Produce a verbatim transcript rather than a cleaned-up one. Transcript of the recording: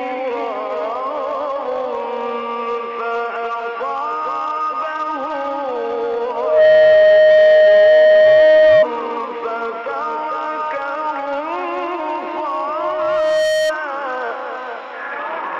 (no speech)